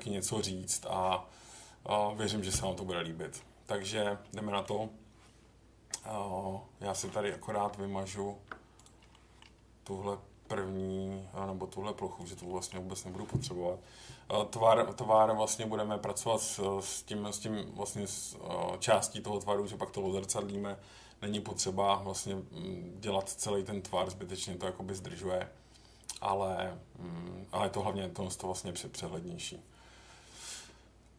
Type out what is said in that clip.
něco říct a věřím, že se vám to bude líbit. Takže jdeme na to. Já si tady akorát vymažu tuhle první, nebo tuhle plochu, že to vlastně vůbec nebudu potřebovat. Tvar vlastně budeme pracovat s tím vlastně částí toho tvaru, že pak to odzrcadlíme. Není potřeba vlastně dělat celý ten tvar, zbytečně to jakoby zdržuje, ale to hlavně to vlastně přehlednější.